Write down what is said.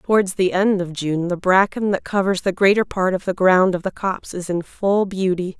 Towards the end of June, the bracken that covers the greater part of the ground of the copse is in full beauty.